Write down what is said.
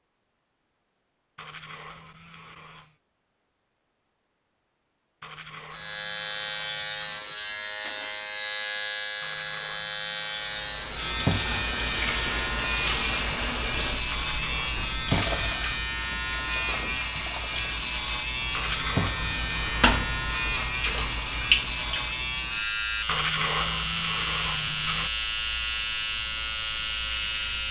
(no speech)